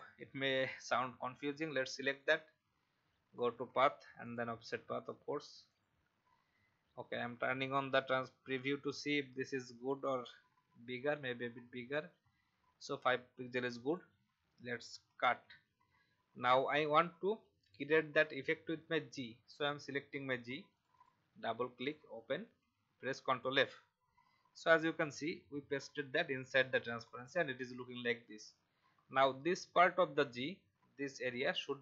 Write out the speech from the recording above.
it may sound confusing. Let's select that, go to path and then offset path, of course. Okay, I'm turning on the preview to see if this is good or bigger, maybe a bit bigger. So 5 pixel is good. Let's cut. Now I want to create that effect with my G, so I'm selecting my G, double click, open, press Ctrl F. So as you can see, we pasted that inside the transparency and it is looking like this. Now this part of the G, this area should